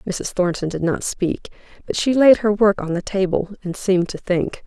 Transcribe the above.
Mrs. Thornton did not speak, but she laid her work on the table and seemed to think.